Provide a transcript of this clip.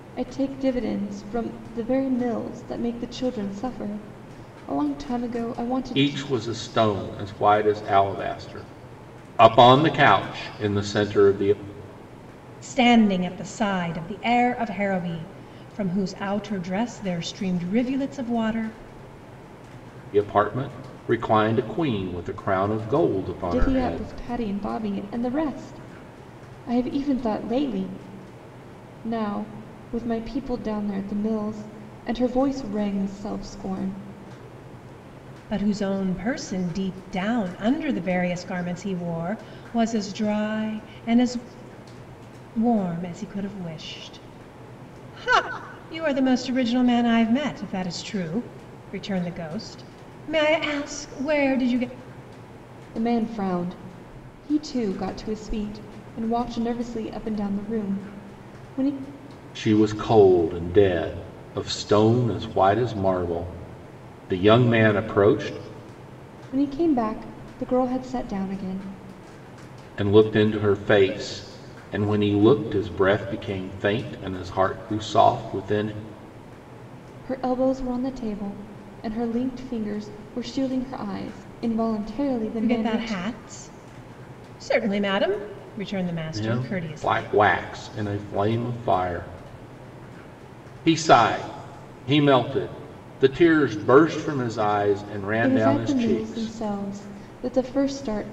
I take dividends from the very mills that make the children suffer. A long time ago, I wanted Each was a stone as white as alabaster. Up on the couch in the center of the... Standing at the side of the heir of Harrowby, from whose outer dress there streamed rivulets of water. The apartment reclined a queen with a crown of gold upon her head. Divvy up with Patty and Bobby and the rest. I have even thought lately. Now, with my people down there at the mills, and her voice rang with self-scorn. But whose own person, deep down under the various garments he wore, was as dry and as warm as he could have wished. Ha! You are the most original man I've met, if that is true, returned the ghost. May I ask, where did you get... The man frowned. He too got to his feet and walked nervously up and down the room. She was cold and dead, of stone as white as marble. The young man approached. When he came back, the girl had sat down again. And looked into her face, and when he looked, his breath became faint and his heart grew soft within him. Her elbows were on the table, and her linked fingers were shielding her eyes. Involuntarily, the man... Get that hat? Certainly, madam, returned the master courteously. Like wax in a flame of fire. He sighed. He melted. The tears burst from his eyes and ran down his cheeks. It was at the mills themselves that the first start